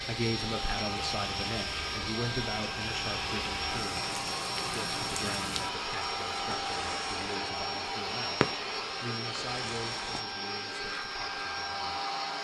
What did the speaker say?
I gave him a pat on the side of the neck, and he went about in a sharp-driven turn, close to the ground like a tactile structure with the wheels about his full mouth, leaning sideways as his wings went to parts of the helmet.